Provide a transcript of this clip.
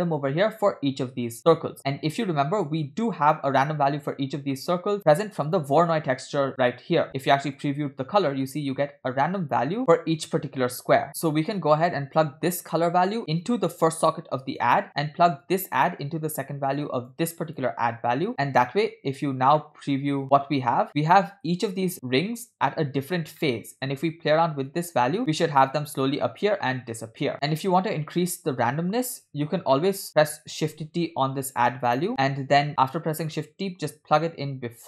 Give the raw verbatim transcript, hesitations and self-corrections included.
them over here for each of these circles. And if you remember, we do have a random value for each of these circles present from the Voronoi texture right here. If you actually previewed the color, you see you get a random value for each particular square. So we can go ahead and plug this color value into the first socket of the add and plug this add into the second value of this particular add value. And that way, if you now preview what we have, we have each of these rings at a different phase. And if we play around with this value, we should have them slowly appear and disappear. And if you want to increase the randomness, you can always press Shift T on this add value. And then after pressing Shift T, just plug it in before